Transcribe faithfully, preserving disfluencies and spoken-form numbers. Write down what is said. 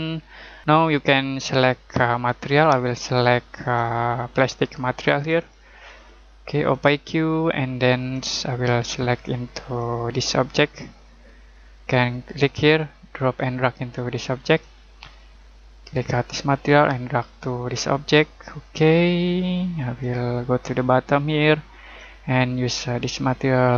Now you can select uh, material. I will select uh, plastic material here. Okay, opaque, and then I will select into this object. Can click here, drop and drag into this object. Click out this material and drag to this object. Okay, I will go to the bottom here and use uh, this material